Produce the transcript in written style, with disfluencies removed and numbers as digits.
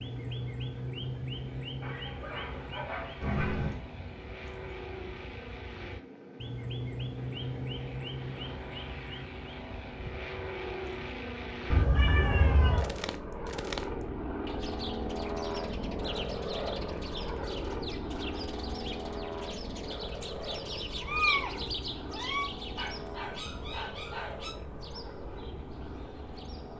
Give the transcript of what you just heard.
(no speech)